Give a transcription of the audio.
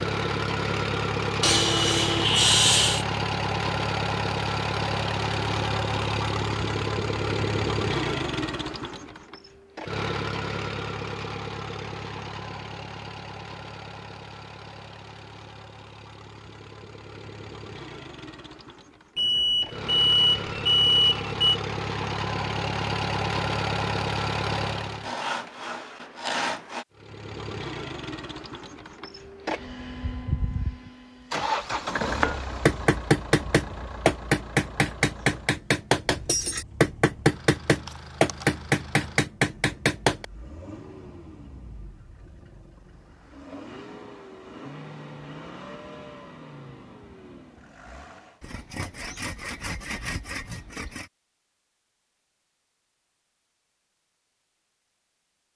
(no speech)